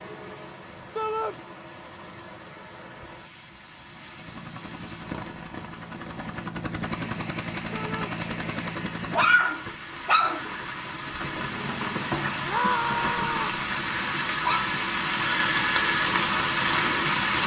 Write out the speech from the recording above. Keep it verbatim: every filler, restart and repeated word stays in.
Philip!